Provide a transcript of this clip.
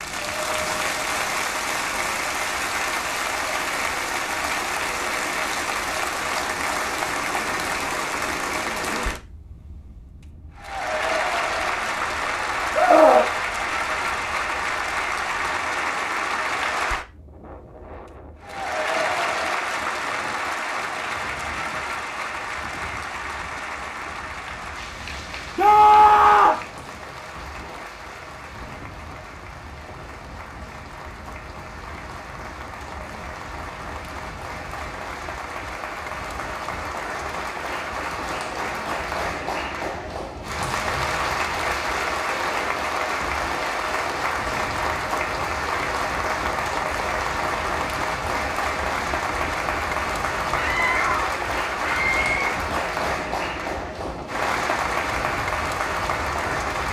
(no speech)